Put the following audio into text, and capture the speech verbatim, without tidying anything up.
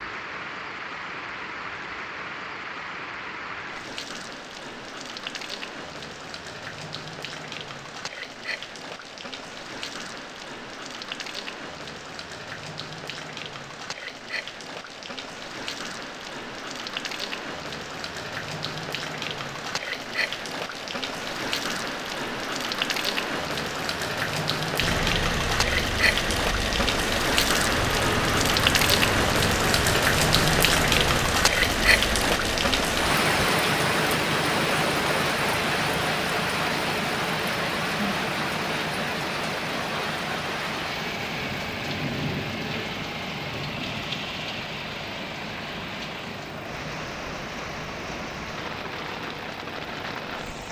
(no speech)